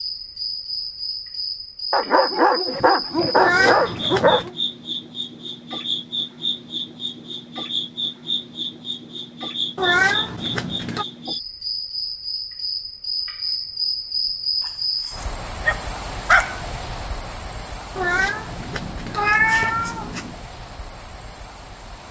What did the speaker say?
(no speech)